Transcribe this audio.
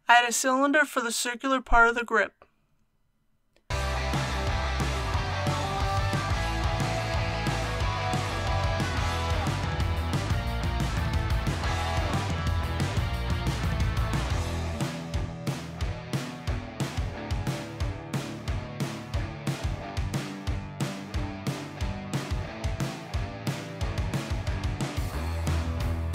Add a cylinder for the circular part of the grip.